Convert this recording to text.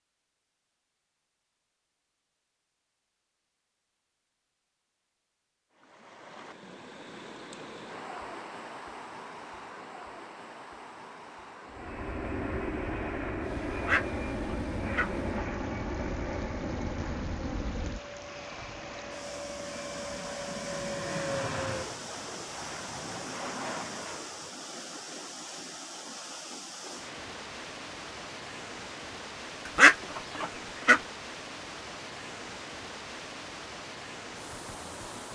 (no speech)